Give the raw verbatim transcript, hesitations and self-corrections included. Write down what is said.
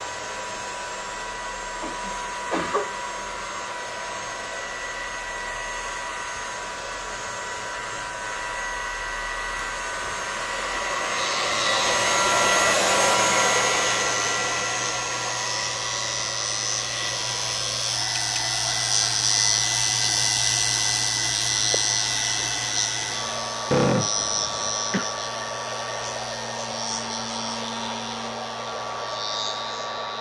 (no speech)